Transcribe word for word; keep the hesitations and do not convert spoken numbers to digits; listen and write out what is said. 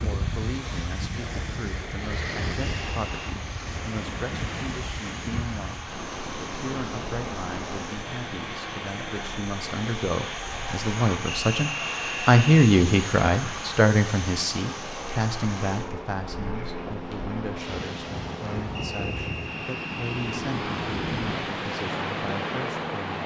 For believe me, I speak the truth, the most abject poverty, the most wretched condition of human life, a pure and upright mind would be happiness to that which she must undergo as the wife of such an... I hear you, he cried, starting from his seat, casting back the fastenings of the window shutters and throwing the sash. But Lady Ascent completed the position by a first